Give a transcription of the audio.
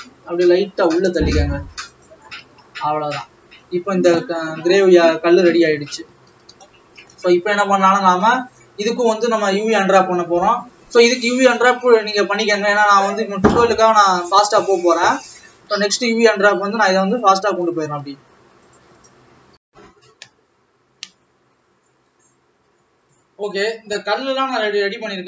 அப்படியே லைட்டா உள்ள தள்ளிக்கங்க. அவ்வளவுதான். இப்போ இந்த கிரேவ் கல் ரெடி ஆயிடுச்சு. ஸோ இப்போ என்ன பண்ணாலும் நாம இதுக்கும் வந்து நம்ம யூவி அன்ட்ராப் பண்ண போறோம். ஸோ இதுக்கு யூவி அன்ட்ராப் நீங்க பண்ணிக்கங்க. ஏன்னா நான் வந்து இப்போ டுட்டோரியலுக்காக நான் ஃபாஸ்டா போறேன். ஸோ நெக்ஸ்ட் யூவி அன்ட்ராப் வந்து நான் இதை வந்து ஃபாஸ்டா கொண்டு போயிடுறேன். அப்படி ஓகே, இந்த கல்லாம் நான் ரெடி பண்ணிருக்கேன்.